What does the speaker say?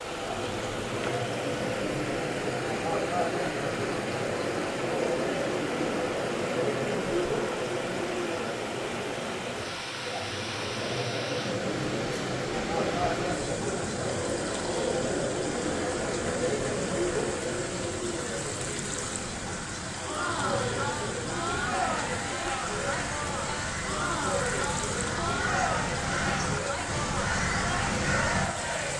(no speech)